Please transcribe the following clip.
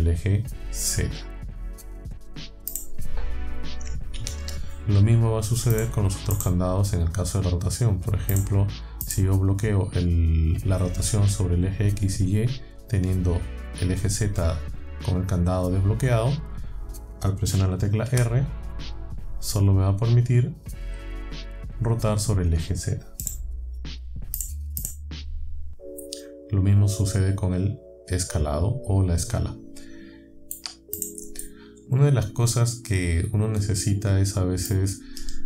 el eje Z. Lo mismo va a suceder con los otros candados en el caso de la rotación. Por ejemplo, si yo bloqueo la rotación sobre el eje X y Y teniendo el eje Z con el candado desbloqueado, al presionar la tecla R solo me va a permitir rotar sobre el eje Z. Lo mismo sucede con el escalado o la escala. Una de las cosas que uno necesita es a veces